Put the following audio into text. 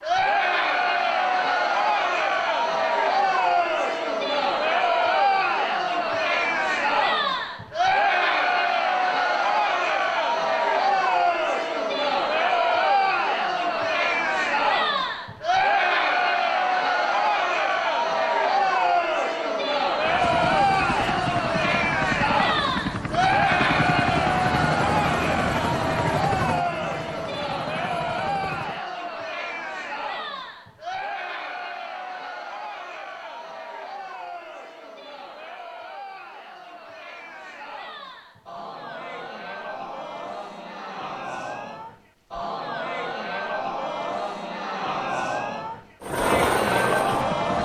(no speech)